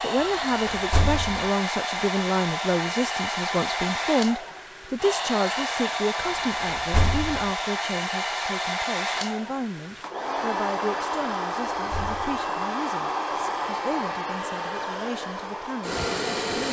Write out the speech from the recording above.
But when the habit of expression along such a given line of low resistance has once been formed, the discharge will seek the accustomed outlet even after a change has taken place in the environment whereby the external resistance has appreciably risen. This has already been said of its relation to the canal of the